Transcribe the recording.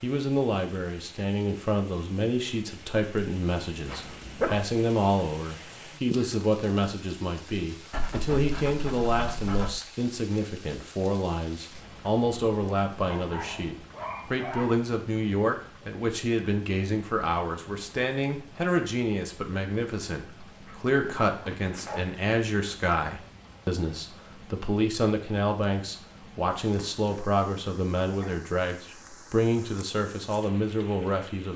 He was in the library, standing in front of those many sheets of typewritten messages, passing them all over, heedless of what their messages might be, until he came to the last and most insignificant 4 lines, almost overlapped by another sheet. Great buildings of New York, at which he had been gazing for hours, were standing, heterogeneous but magnificent, clear-cut against an azure sky. Business. The police on the canal banks, watching the slow progress of the men with their drags, bringing to the surface all the miserable refuse of